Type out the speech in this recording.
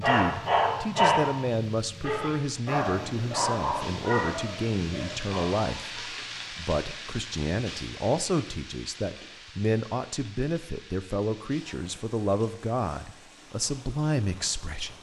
deed teaches that a man must prefer his neighbor to himself in order to gain eternal life. But Christianity also teaches that men ought to benefit their fellow creatures for the love of God, a sublime expression